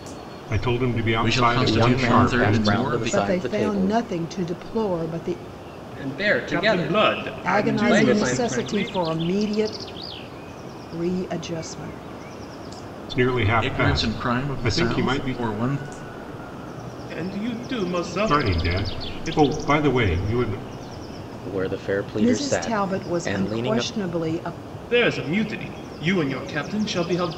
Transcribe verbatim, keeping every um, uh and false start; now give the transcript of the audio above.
I told him to be outside at one sharp. But they found nothing to deplore but the and there, together, blood, agonizing necessity for immediate readjustment. It's nearly half past. And crime of I think he might be for one. And you too, Mother. Starting, Dad. Oh, by the way, you and where the fair pleader sat. Missus Talbot was unquestionably a. There is a mutiny. You and your captain shall be held